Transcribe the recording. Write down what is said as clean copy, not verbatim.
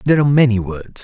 There are many words.